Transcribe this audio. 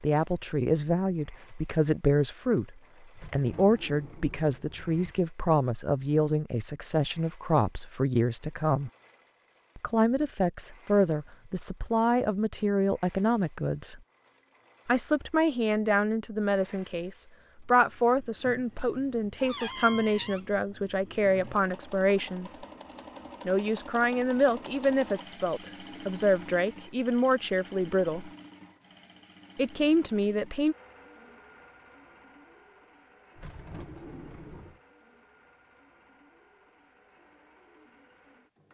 The apple tree is valued because it bears fruit, and the orchard because the trees give promise of yielding a succession of crops for years to come. Climate affects further the supply of material economic goods. I slipped my hand down into the medicine case, brought forth a certain potent and tasteless combination of drugs which I carry upon explorations. "No use crying in the milk, even if it's spilt," observed Drake, even more cheerfully brittle. It came to me that pain